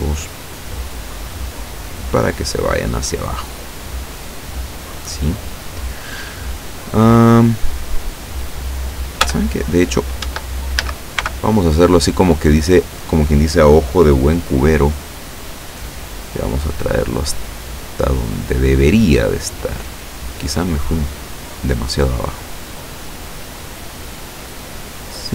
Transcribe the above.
para que se vayan hacia abajo, ¿sí? ¿Saben qué? De hecho, vamos a hacerlo así como quien dice a ojo de buen cubero. Y vamos a traerlo hasta donde debería de estar. Quizás me fui demasiado abajo.